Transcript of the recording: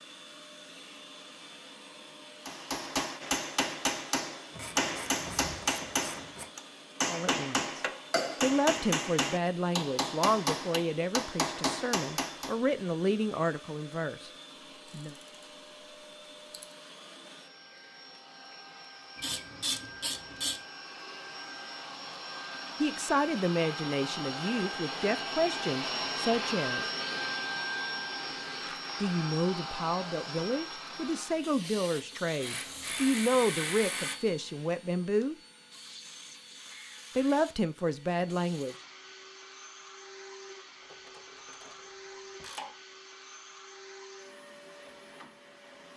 They loved him for his bad language long before he had ever preached a sermon or written a leading article in verse. No. He excited the imagination of youth with deft questions such as, do you know the Powell-built village or the Sago builder's trade? Do you know the rick of fish and wet bamboo? They loved him for his bad language.